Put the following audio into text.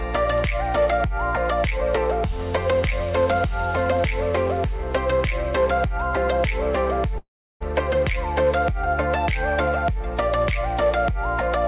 (no speech)